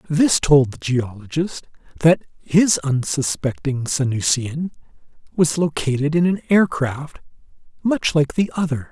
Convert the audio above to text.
This told the geologist that his unsuspecting Sanusian was located in an aircraft, much like the other.